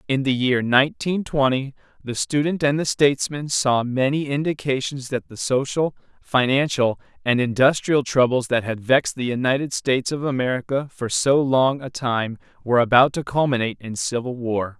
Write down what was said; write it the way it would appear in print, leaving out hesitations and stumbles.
In the year 1920, the student and the statesman saw many indications that the social, financial, and industrial troubles that had vexed the United States of America for so long a time were about to culminate in civil war.